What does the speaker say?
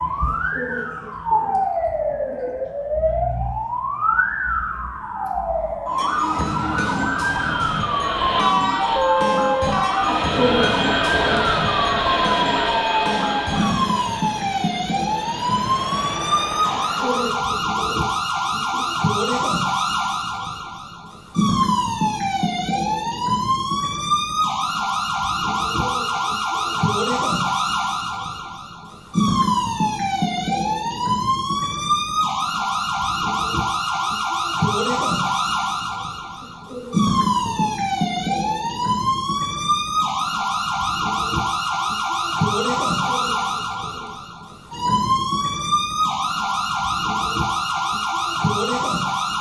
(no speech)